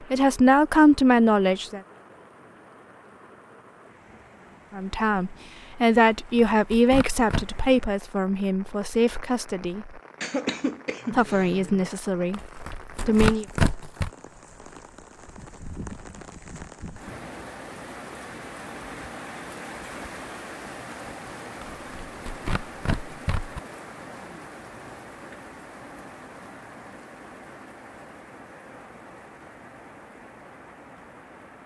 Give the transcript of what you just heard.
It has now come to my knowledge that from town, and that you have even accepted papers from him for safe custody. Suffering is necessary. The many